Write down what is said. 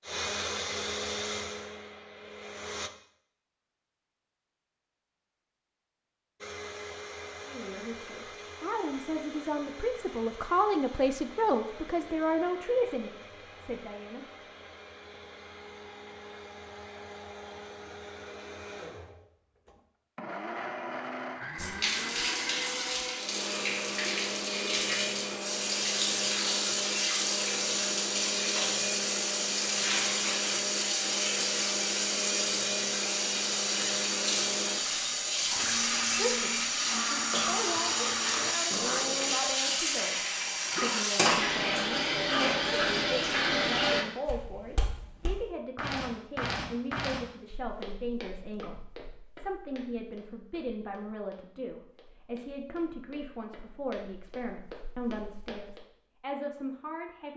Alan says it is on the principle of calling a place a grove because there are no trees in it, said Diana. Davy had to climb on the table and reach over to the shelf at a dangerous angle, something he had been forbidden by Marilla to do, as he had come to grief once before in the experiment, found on the stairs, as of some hard, heavy